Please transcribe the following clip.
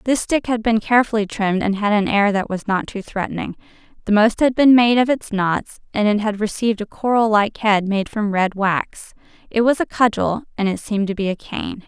This stick had been carefully trimmed and had an air that was not too threatening. The most had been made of its knots, and it had received a coral-like head made from red wax. It was a cudgel, and it seemed to be a cane.